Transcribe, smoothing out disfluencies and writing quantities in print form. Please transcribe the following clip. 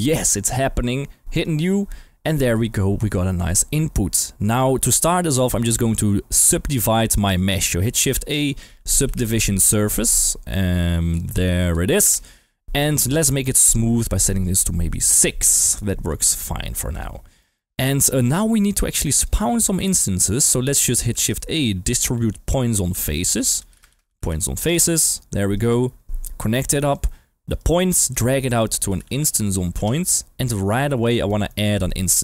Yes, it's happening. Hit new. And there we go, we got a nice input. Now to start this off, I'm just going to subdivide my mesh. So hit Shift A, subdivision surface, there it is. And let's make it smooth by setting this to maybe 6. That works fine for now. And now we need to actually spawn some instances. So let's just hit Shift A, distribute points on faces. Points on faces, there we go. Connect it up. The points, drag it out to an instance on points, and right away I want to add an instance.